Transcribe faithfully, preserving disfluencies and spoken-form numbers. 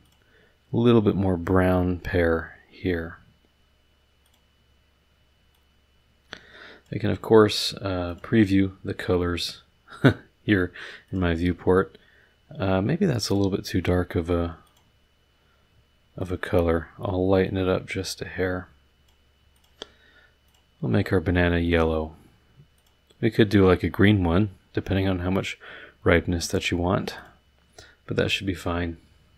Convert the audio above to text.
a little bit more brown pear here. I can of course uh, preview the colors here in my viewport. Uh, maybe that's a little bit too dark of a of a color. I'll lighten it up just a hair. We'll make our banana yellow. We could do like a green one, depending on how much ripeness that you want, but that should be fine.